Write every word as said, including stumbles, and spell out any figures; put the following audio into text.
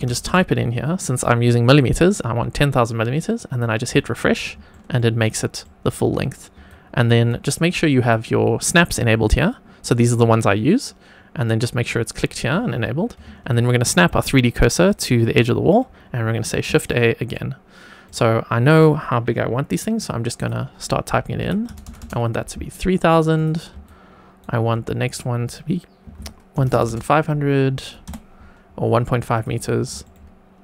can just type it in here. Since I'm using millimeters, I want ten thousand millimeters, and then I just hit refresh and it makes it the full length. And then just make sure you have your snaps enabled here. So these are the ones I use, and then just make sure it's clicked here and enabled. And then we're going to snap our three D cursor to the edge of the wall, and we're going to say Shift A again. So I know how big I want these things, so I'm just going to start typing it in. I want that to be three thousand. I want the next one to be one thousand five hundred or one point five meters.